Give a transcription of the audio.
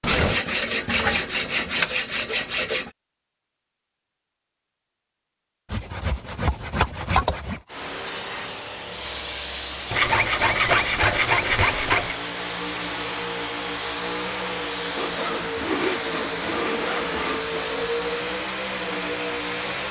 (no speech)